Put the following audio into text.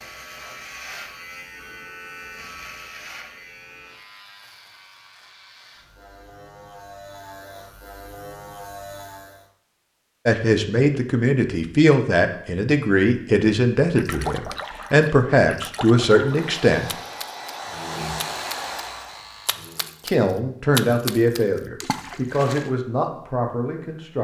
That has made the community feel that, in a degree, it is indebted to him, and perhaps to a certain extent. Kiln turned out to be a failure because it was not properly constructed.